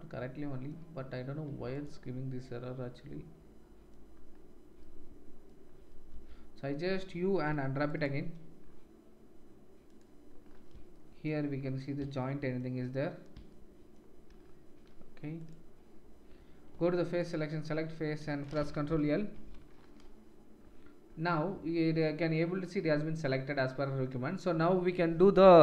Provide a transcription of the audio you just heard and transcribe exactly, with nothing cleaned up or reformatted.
correctly only, but I don't know why it's giving this error actually. Suggest you and unwrap it again. Here we can see the joint, anything is there. Okay, go to the face selection, select face and press Control L. Now you can able to see it has been selected as per requirement. So now we can do the